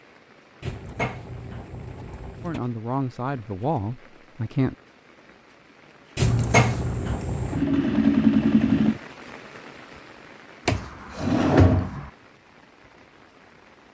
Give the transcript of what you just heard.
Weren't on the wrong side of the wall. I can't...